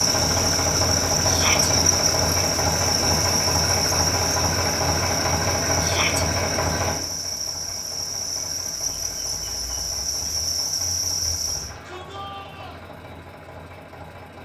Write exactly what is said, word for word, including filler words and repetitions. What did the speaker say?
(no speech)